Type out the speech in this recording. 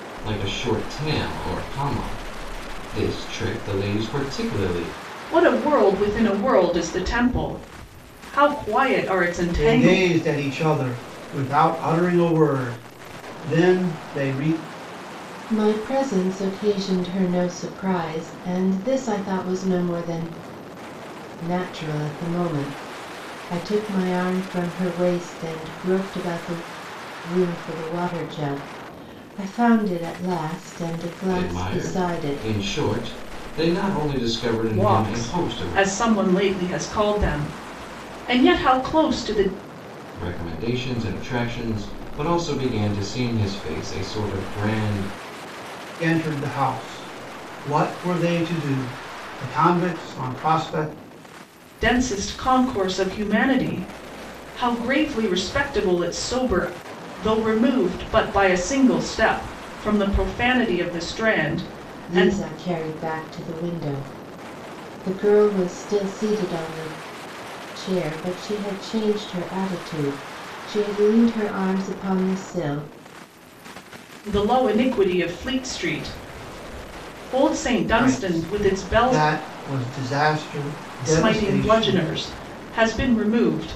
like a short tail or a comma. This tricked the ladies particularly. What a world within a world is the temple. How quiet are its entanglements. They gazed at each other without uttering a word. Then they My presence occasioned her no surprise, and this I thought was no more than natural at the moment. I took my arm from her waist and groped about the room for the water jug. I found it at last, and a glass beside it. In short, they not only discovered in him a host of, as someone lately has called them, and yet how close to the recommendations and attractions, but also began to see in his face a sort of grand entered the house. What were they to do? The convicts on Prospect? Densest concourse of humanity. How gravely respectable its sober, though removed but by a single step from the profanity of the Strand. These I carried back to the window. The girl was still seated on the chair, but she had changed her attitude. She had leaned her arms upon the sill. The low iniquity of Fleet Street. Old St. Dunstan, with its bells that was disaster, smiting bludgeoners, has been removed.